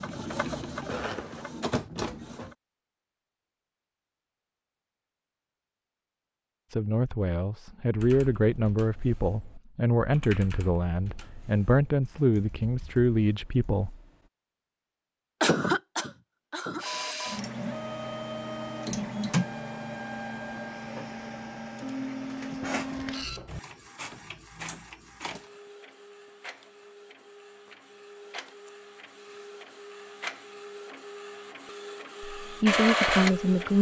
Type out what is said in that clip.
of North Wales had reared a great number of people, and were entered into the land, and burnt and slew the king's true liege people. He gazed upon us in the gloom